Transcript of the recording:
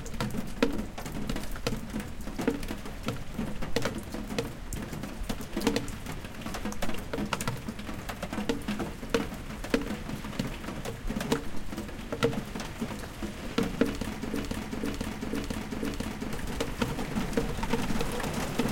(no speech)